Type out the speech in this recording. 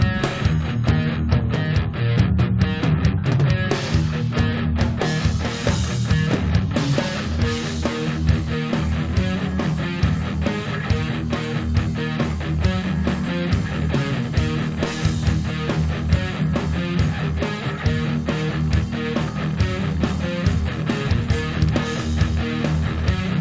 (no speech)